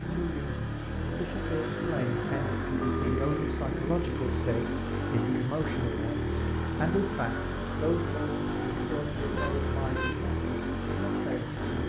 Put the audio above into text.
sufficiently explain tendency to see only psychological states in the emotional ones, and in fact, those moments concerned with those minds